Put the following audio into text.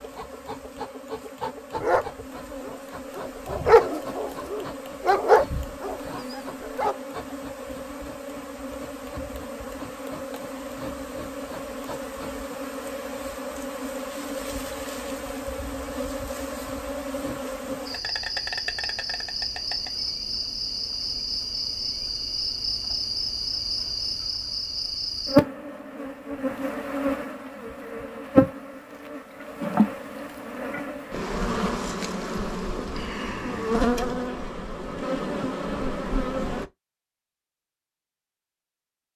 (no speech)